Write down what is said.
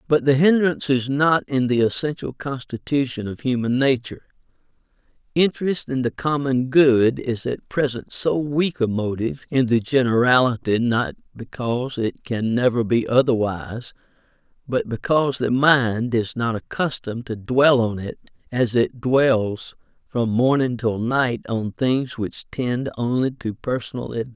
But the hindrance is not in the essential constitution of human nature. Interest in the common good is at present so weak a motive in the generality, not because it can never be otherwise, but because the mind is not accustomed to dwell on it as it dwells from morning till night on things which tend only to personal advantage.